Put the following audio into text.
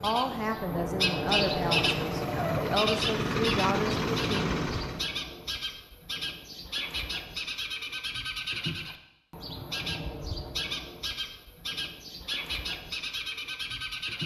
all happened as in the other palaces. The eldest of the 3 daughters of the king